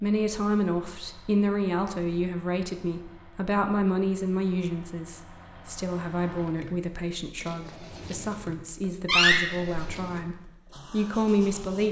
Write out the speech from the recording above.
Many a time and oft, in the Rialto you have rated me, about my monies and my usuances. Still have I borne it with a patient shrug, for sufferance is the badge of all our tribe. You call me misbelief,